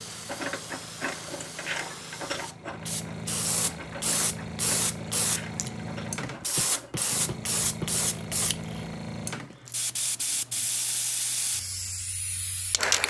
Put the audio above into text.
(no speech)